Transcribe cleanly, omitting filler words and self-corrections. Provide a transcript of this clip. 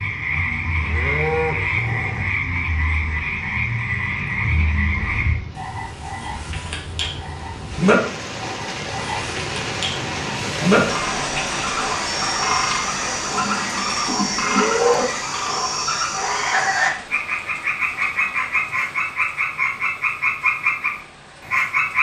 (no speech)